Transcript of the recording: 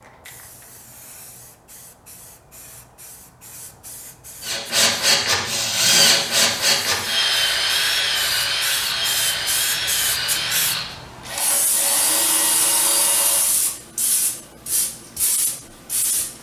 (no speech)